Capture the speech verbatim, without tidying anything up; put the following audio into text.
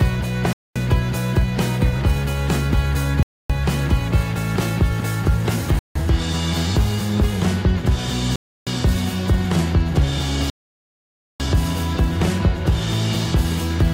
(no speech)